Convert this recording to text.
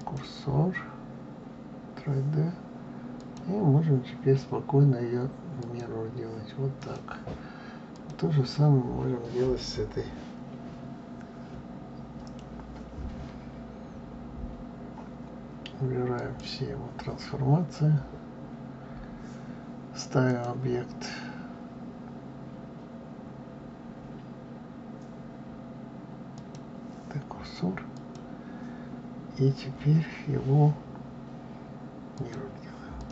курсор 3D. И можем теперь спокойно ее в меру делать вот так. То же самое можем делать с этой. Убираем все его трансформации. Ставим объект. Это курсор. И теперь его меру делаем.